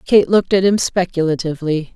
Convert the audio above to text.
Kate looked at him speculatively.